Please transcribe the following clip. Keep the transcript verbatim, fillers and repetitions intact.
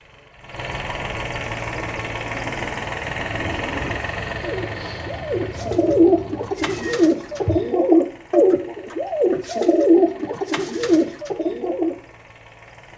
(no speech)